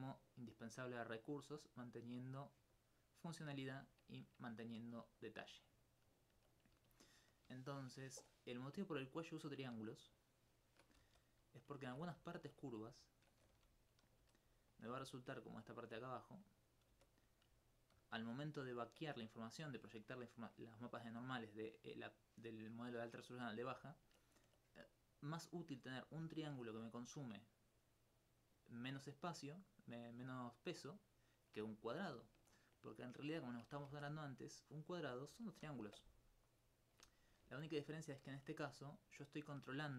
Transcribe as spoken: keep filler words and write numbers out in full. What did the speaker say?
indispensable de recursos, manteniendo funcionalidad y manteniendo detalle. Entonces, el motivo por el cual yo uso triángulos es porque en algunas partes curvas me va a resultar, como esta parte de acá abajo, al momento de vaquear la información, de proyectar la informa las mapas de normales de, eh, la, del modelo de alta resolución al de baja, eh, más útil tener un triángulo que me consume menos espacio, me, menos peso, que un cuadrado. Porque en realidad, como nos estábamos hablando antes, un cuadrado son dos triángulos. La única diferencia es que en este caso yo estoy controlando